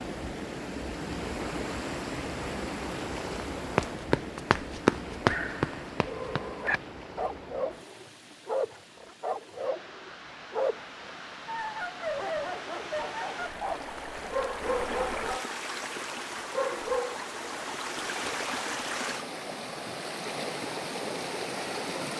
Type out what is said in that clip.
(no speech)